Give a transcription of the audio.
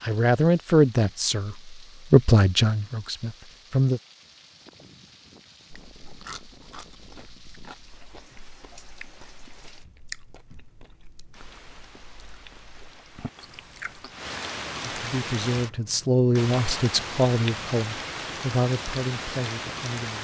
"I rather inferred that, sir," replied John Rokesmith, "from the to be preserved had slowly lost its quality of color, without imparting pleasure to anyone.